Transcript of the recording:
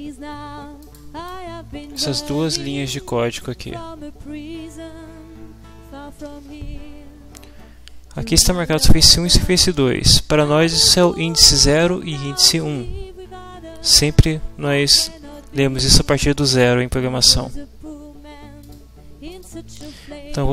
essas duas linhas de código aqui. Aqui está marcado Surface 1 e Surface 2. Para nós isso é o índice 0 e índice 1. Sempre nós lemos isso a partir do 0 em programação. Então